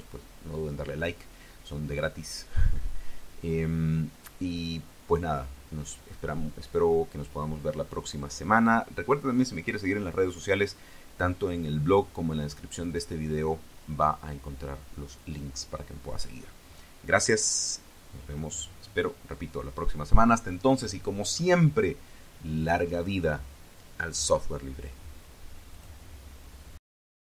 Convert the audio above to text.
pues no duden en darle like, son de gratis. Y pues nada, espero que nos podamos ver la próxima semana. Recuerden también, si me quieres seguir en las redes sociales, tanto en el blog como en la descripción de este video va a encontrar los links para que me pueda seguir. Gracias, nos vemos, repito, la próxima semana. Hasta entonces, y como siempre, larga vida al software libre.